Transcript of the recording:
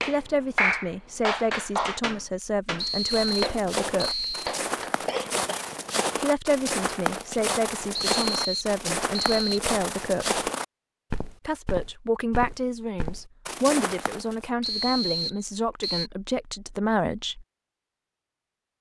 He left everything to me, save legacies to Thomas, her servant, and to Emily Pale, the cook. He left everything to me, save legacies to Thomas, her servant, and to Emily Pale, the cook. Cuthbert, walking back to his rooms, wondered if it was on account of the gambling that Mrs. Octagon objected to the marriage.